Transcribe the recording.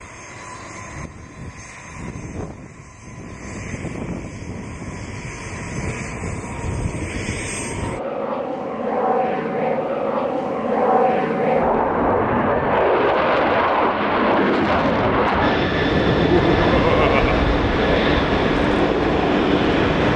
(no speech)